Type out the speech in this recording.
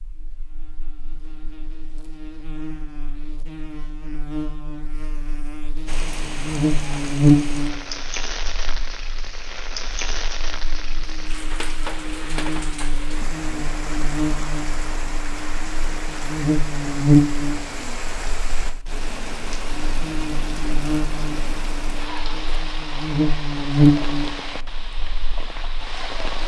(no speech)